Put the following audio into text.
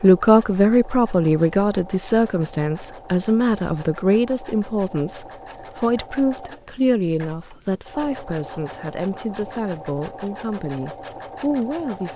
Lecoq very properly regarded this circumstance as a matter of the greatest importance, for it proved clearly enough that 5 persons had emptied the salad bowl in company. Who were these